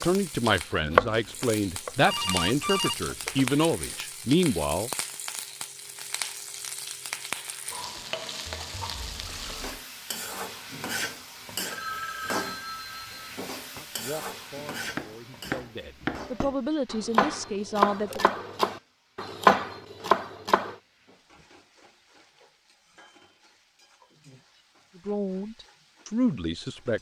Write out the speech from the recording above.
Turning to my friends, I explained, "That's my interpreter, Ivanovich." Meanwhile, the probabilities in this case are that shrewdly suspect